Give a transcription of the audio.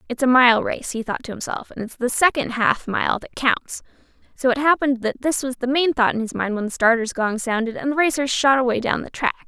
It's a mile race, he thought to himself, and it's the second half mile that counts. So it happened that this was the main thought in his mind when the starter's gong sounded and the racers shot away down the track.